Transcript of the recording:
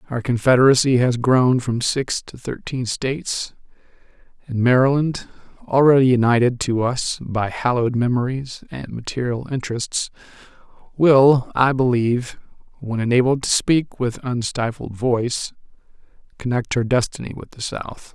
Our Confederacy has grown from 6 to 13 states, and Maryland, already united to us by hallowed memories and material interests, will, I believe, when enabled to speak with unstifled voice, connect her destiny with the South.